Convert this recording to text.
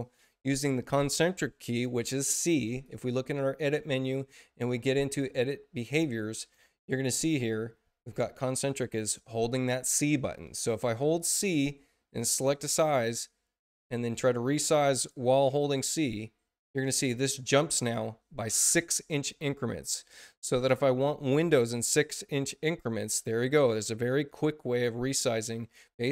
using the concentric key, which is C. If we look in our edit menu and we get into edit behaviors, you're going to see here we've got concentric is holding that C button. So if I hold C and select a size and then try to resize while holding C, you're going to see this jumps now by 6-inch increments. So that if I want windows in 6-inch increments, there you go. There's a very quick way of resizing